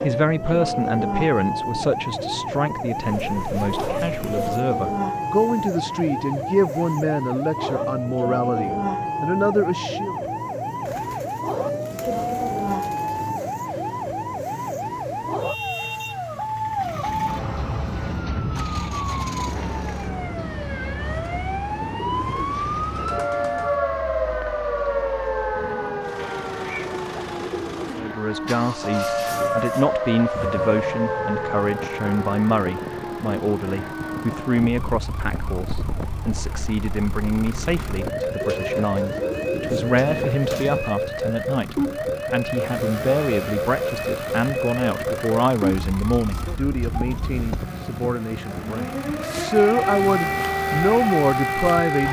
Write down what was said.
His very person and appearance were such as to strike the attention of the most casual observer. Go into the street and give one man a lecture on morality, and another a shield. As Garces, had it not been for the devotion and courage shown by Murray, my orderly, who threw me across a pack horse and succeeded in bringing me safely to the British lines. It was rare for him to be up after 10 at night, and he had invariably breakfasted and gone out before I rose in the morning. The duty of maintaining subordination of rank. Sir, I would no more deprive a